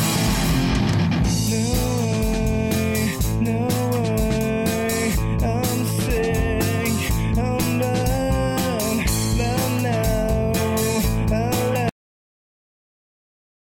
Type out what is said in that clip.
(no speech)